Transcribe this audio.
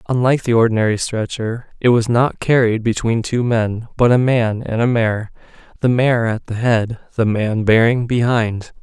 Unlike the ordinary stretcher, it was not carried between two men, but a man and a mare, the mare at the head, the man bearing behind.